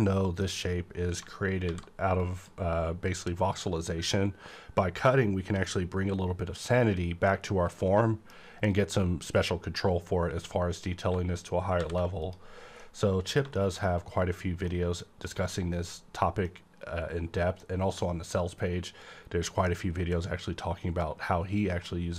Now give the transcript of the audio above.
know this shape is created out of basically voxelization. By cutting, we can actually bring a little bit of sanity back to our form and get some special control for it as far as detailing this to a higher level. So Chip does have quite a few videos discussing this topic in depth, and also on the sales page there's quite a few videos actually talking about how he actually uses